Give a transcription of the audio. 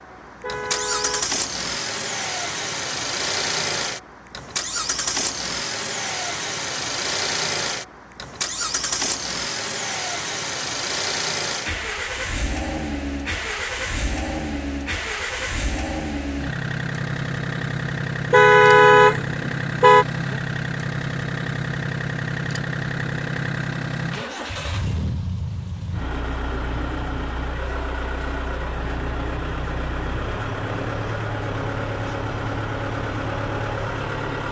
(no speech)